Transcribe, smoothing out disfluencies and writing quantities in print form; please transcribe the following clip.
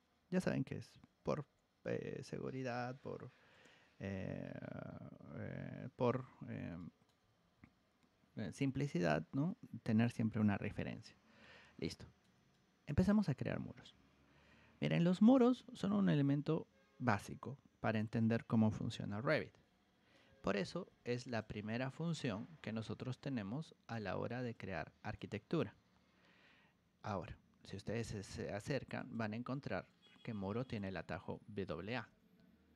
Ya saben qué es. Por seguridad, por simplicidad, ¿no? Tener siempre una referencia. Listo. Empezamos a crear muros. Miren, los muros son un elemento básico para entender cómo funciona Revit. Por eso es la primera función que nosotros tenemos a la hora de crear arquitectura. Ahora, si ustedes se acercan, van a encontrar que muro tiene el atajo WA.